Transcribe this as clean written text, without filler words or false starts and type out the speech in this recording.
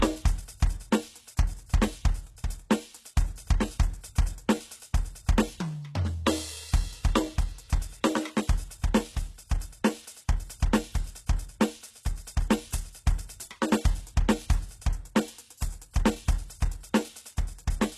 (no speech)